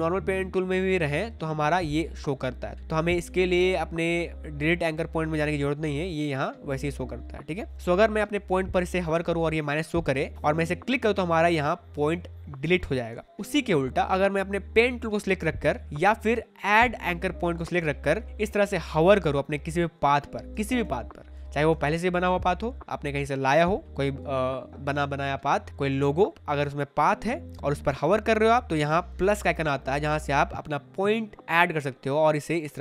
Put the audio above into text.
Normal paint tool में भी रहे तो हमारा ये शो करता है। तो हमें इसके लिए अपने डिलीट एंकर पॉइंट में जाने की जरूरत नहीं है, ये यहाँ वैसे ही शो करता है। ठीक है, सो अगर मैं अपने पॉइंट पर इसे हवर करूँ और ये माइनस शो करे और मैं इसे क्लिक करूँ तो हमारा यहाँ पॉइंट डिलीट हो जाएगा। उसी के उल्टा अगर मैं अपने पेन टूल को सिलेक्ट रखकर या फिर ऐड एंकर पॉइंट को सिलेक्ट रखकर इस तरह से हवर करूँ अपने किसी भी पाथ पर, चाहे वो पहले से बना हुआ पाथ हो, आपने कहीं से लाया हो, कोई बनाया पाथ, कोई लोगो, अगर उसमें पाथ है और उस पर हवर कर रहे हो आप तो यहाँ प्लस का आइकन आता है जहां से आप अपना पॉइंट ऐड कर सकते हो और इसे इस